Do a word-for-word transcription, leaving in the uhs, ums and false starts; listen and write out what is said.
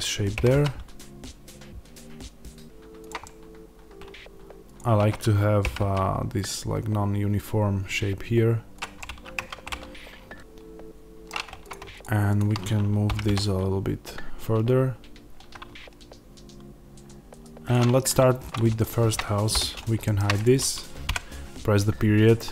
shape there. I like to have uh, this like non-uniform shape here. And we can move this a little bit further. And let's start with the first house. We can hide this, press the period,